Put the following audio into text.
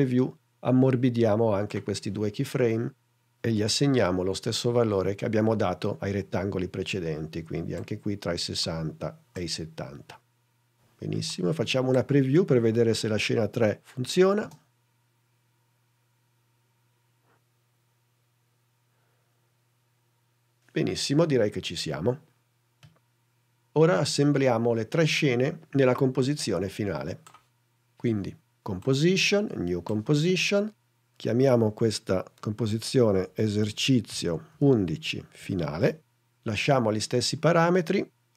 view ammorbidiamo anche questi due keyframe e gli assegniamo lo stesso valore che abbiamo dato ai rettangoli precedenti, quindi anche qui tra i 60 e i 70. Benissimo, facciamo una preview per vedere se la scena 3 funziona. Benissimo, direi che ci siamo. Ora assembliamo le 3 scene nella composizione finale. Quindi Composition, New Composition, chiamiamo questa composizione esercizio 11 finale, lasciamo gli stessi parametri